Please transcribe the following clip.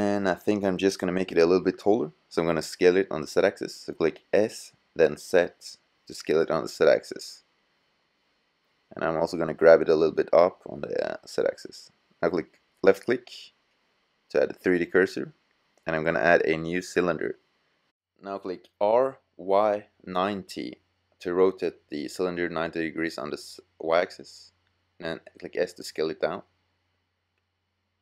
And I think I'm just going to make it a little bit taller. So I'm going to scale it on the Z axis. So click S, then set to scale it on the Z axis. And I'm also going to grab it a little bit up on the Z axis. Now click left click to add a 3D cursor. And I'm going to add a new cylinder. Now click RY90 to rotate the cylinder 90 degrees on the Y axis. And then click S to scale it down.